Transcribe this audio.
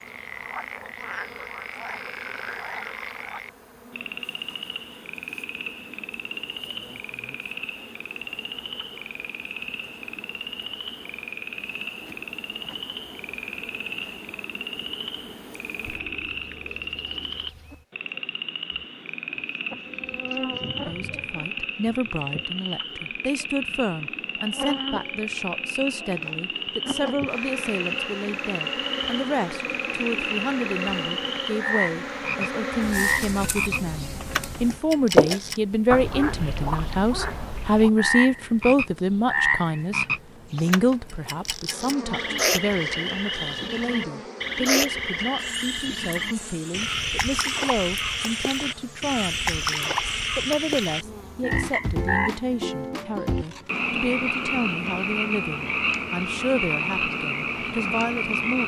Never bribed an elector. They stood firm and sent back their shots so steadily that several of the assailants were laid dead, and the rest, 200 or 300 in number, gave way as Alcinous came up with his men. In former days he had been very intimate in that house, having received from both of them much kindness, mingled perhaps with some touch of severity on the part of the lady. Phineas could not keep himself from feeling that Mrs. Lowe intended to triumph over him, but nevertheless he accepted the invitation, character, to be able to tell me how they are living. I'm sure they are happy together, because Violet has more